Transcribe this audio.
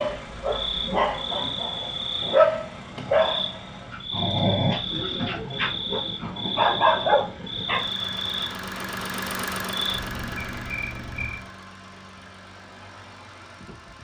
(no speech)